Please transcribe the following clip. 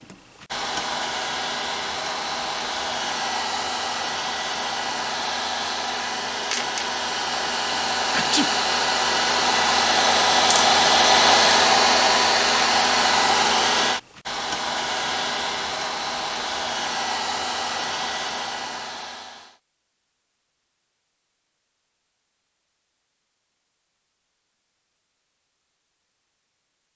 (no speech)